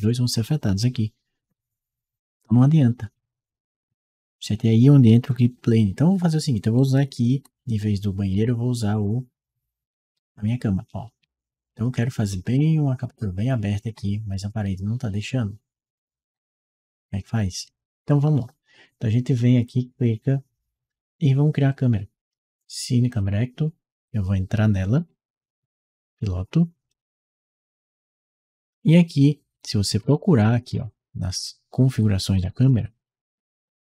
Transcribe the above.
dois vão ser afetados aqui. Então não adianta. Certo? É aí onde entra o Keep Plane. Então eu vou fazer o seguinte, eu vou usar aqui, em vez do banheiro, eu vou usar a minha cama. Ó. Então eu quero fazer bem uma captura bem aberta aqui, mas a parede não está deixando. Como é que faz? Então vamos lá. Então a gente vem aqui, clica e vamos criar a câmera. Cine Camera Actor, eu vou entrar nela, piloto. E aqui, se você procurar aqui, ó, nas configurações da câmera,